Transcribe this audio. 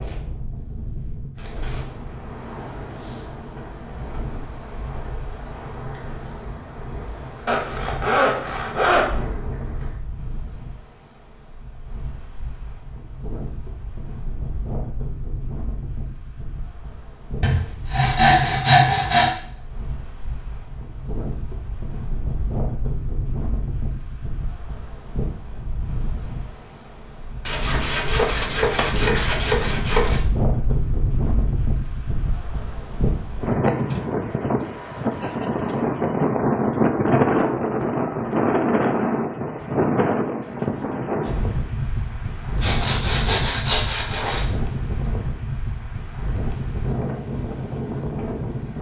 (no speech)